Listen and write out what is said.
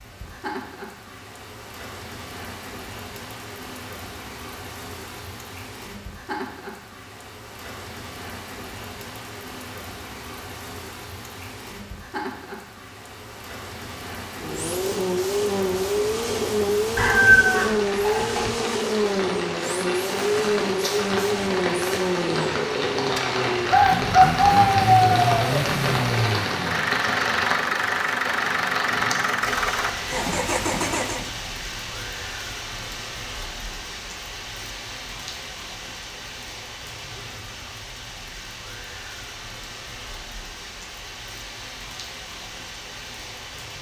(no speech)